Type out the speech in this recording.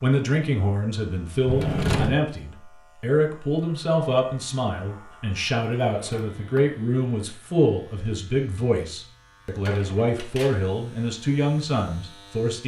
When the drinking horns had been filled and emptied, Eric pulled himself up and smiled and shouted out so that the great room was full of his big voice. Eric led his wife Thorhild and his 2 young sons, Thorstein